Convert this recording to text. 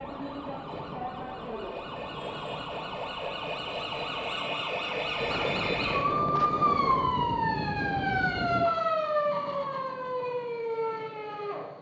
(no speech)